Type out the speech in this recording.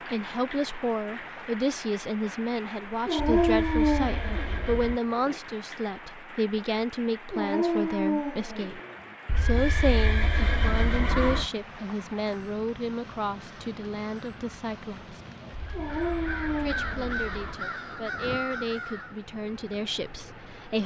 In helpless horror Odysseus and his men had watched the dreadful sight, but when the monsters slept they began to make plans for their escape. So saying he climbed into his ship and his men rowed him across to the land of the Cyclopes. Rich plunder they took, but ere they could return to their ships, a